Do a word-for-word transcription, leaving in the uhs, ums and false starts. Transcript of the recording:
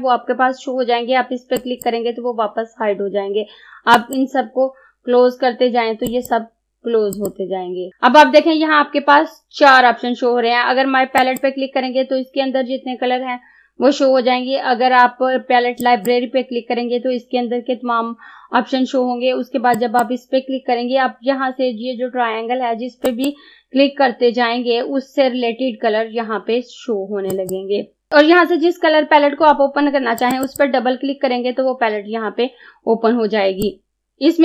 वो आपके पास शो हो जाएंगे। आप इस पर क्लिक करेंगे तो वो वापस हाइड हो जाएंगे। आप इन सबको क्लोज करते जाएं तो ये सब क्लोज होते जाएंगे। अब आप देखें यहाँ आपके पास चार ऑप्शन शो हो रहे हैं। अगर माय पैलेट पे क्लिक करेंगे तो इसके अंदर जितने कलर हैं वो शो हो जाएंगे। अगर आप पैलेट लाइब्रेरी पे क्लिक करेंगे तो इसके अंदर के तमाम ऑप्शन शो होंगे। उसके बाद जब आप इस पे क्लिक करेंगे, आप यहाँ से ये जो ट्रायंगल है जिस पे भी क्लिक करते जाएंगे उससे रिलेटेड कलर यहाँ पे शो होने लगेंगे। और यहाँ से जिस कलर पैलेट को आप ओपन करना चाहें उस पर डबल क्लिक करेंगे तो वो पैलेट यहाँ पे ओपन हो जाएगी। इसमें